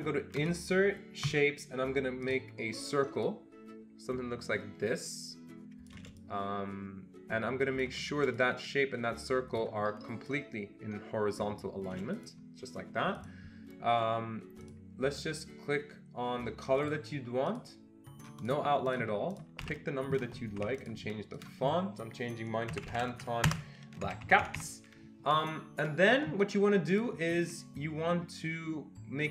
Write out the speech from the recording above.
Go to insert shapes and I'm gonna make a circle. Something looks like this. And I'm gonna make sure that that shape and that circle are completely in horizontal alignment, just like that. Let's just click on the color that you'd want. No outline at all. Pick the number that you'd like and change the font. I'm changing mine to Pantone Black Caps. And then what you want to do is you want to make